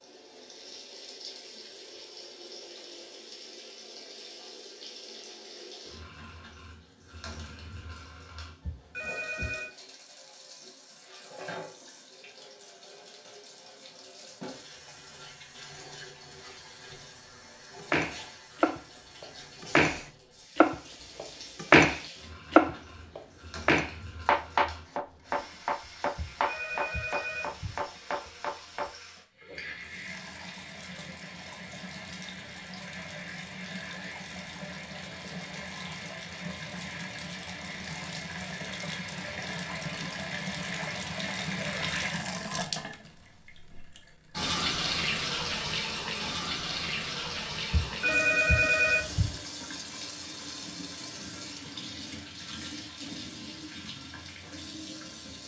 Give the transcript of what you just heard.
(no speech)